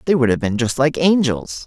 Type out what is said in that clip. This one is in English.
They would have been just like angels.